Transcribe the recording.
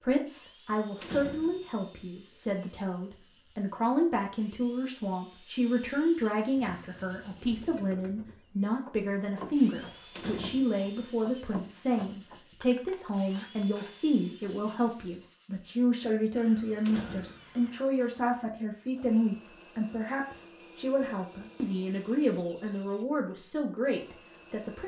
"Prince, I will certainly help you," said the toad, and crawling back into her swamp she returned dragging after her a piece of linen not bigger than a finger, which she laid before the Prince, saying, "Take this home and you'll see it will help you." "But you shall return to your mistress and throw yourself at her feet and weep, and perhaps she will help us." Easy and agreeable, and the reward was so great that the Prince